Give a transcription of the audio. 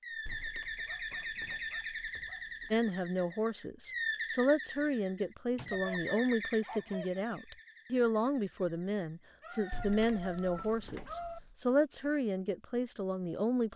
Men have no horses, so let's hurry and get placed along the only place that can get out. Here long before the men, since the men have no horses. So let's hurry and get placed along the only